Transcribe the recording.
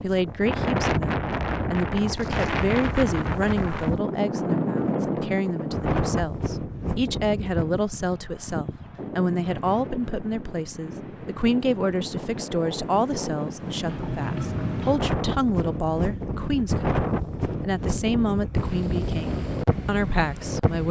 They laid great heaps of them, and the bees were kept very busy running with the little eggs in their mouths and carrying them into the new cells. Each egg had a little cell to itself, and when they had all been put in their places, the queen gave orders to fix doors to all the cells and shut them fast. "Hold your tongue, little Baller, the queen's coming." And at the same moment the queen bee came. "On our packs, my